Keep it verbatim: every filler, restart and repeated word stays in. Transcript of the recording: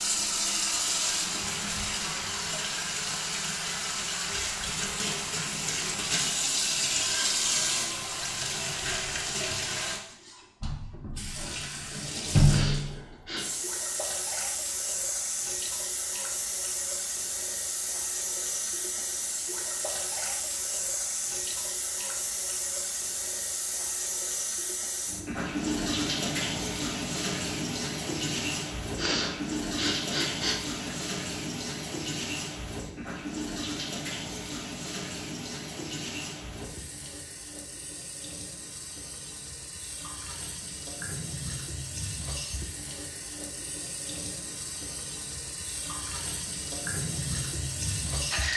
(no speech)